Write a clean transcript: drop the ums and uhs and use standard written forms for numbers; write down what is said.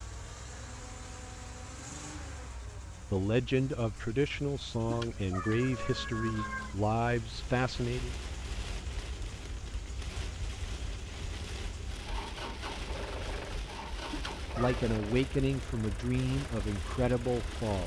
The legend of traditional song and grave history lives fascinating. Like an awakening from a dream of incredible fall.